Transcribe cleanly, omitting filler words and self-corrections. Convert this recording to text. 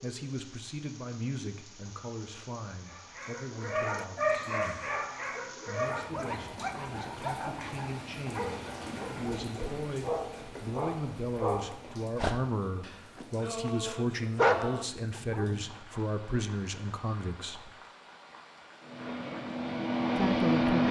As he was preceded by music and colors flying, everyone came out to see him. Amongst the rest was a captive king in chains, who was employed blowing the bellows to our armorer, whilst he was forging bolts and fetters for our prisoners and convicts.